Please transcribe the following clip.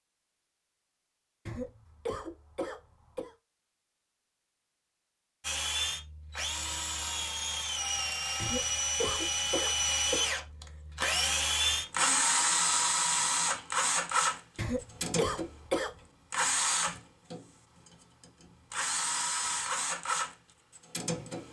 (no speech)